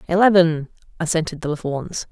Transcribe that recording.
11, assented the little ones.